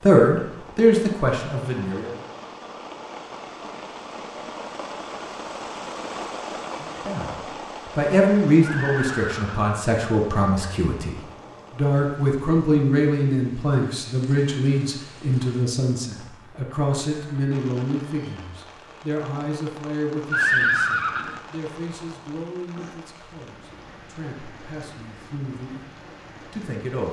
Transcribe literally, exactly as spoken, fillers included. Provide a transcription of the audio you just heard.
Third, there's the question of venereal. By every reasonable restriction upon sexual promiscuity. Dark with crumbling railing and planks, the bridge leads into the sunset. Across it, many lonely figures, their eyes aflare with the sunset, their faces glowing with its colors, tramp past me through the... To think it over.